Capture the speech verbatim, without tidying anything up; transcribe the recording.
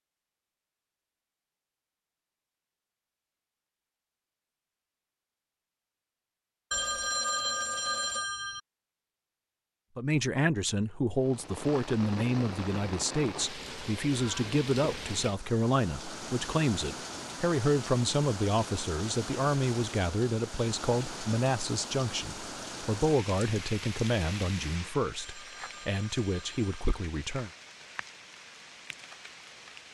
But Major Anderson, who holds the fort in the name of the United States, refuses to give it up to South Carolina, which claims it. Harry heard from some of the officers that the Army was gathered at a place called Manassas Junction, where Beauregard had taken command on June first, and to which he would quickly return.